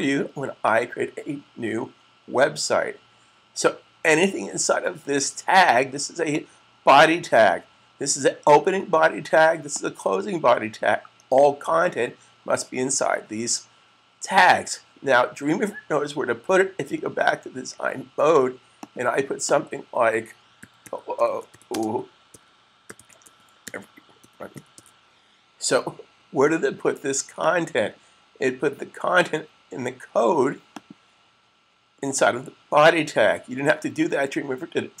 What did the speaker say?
you when I create a new website. So anything inside of this tag, this is a body tag. This is an opening body tag. This is a closing body tag. All content must be inside these tags. Now, Dreamweaver knows where to put it. If you go back to design mode, and I put something like hello, everyone. So where did it put this content? It put the content in the code inside of the body tag. You didn't have to do that. Dreamweaver did it